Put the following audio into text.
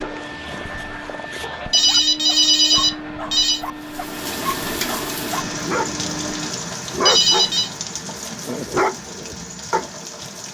(no speech)